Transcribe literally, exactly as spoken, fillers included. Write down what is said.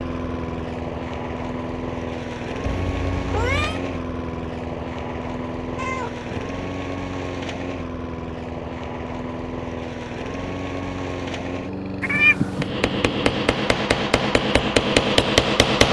(no speech)